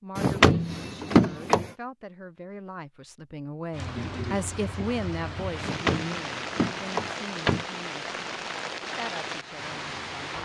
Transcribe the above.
Marguerite, she heard, felt that her very life was slipping away, as if when that voice drew near, then it seemed to